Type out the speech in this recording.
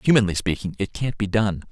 Humanly speaking, it can't be done.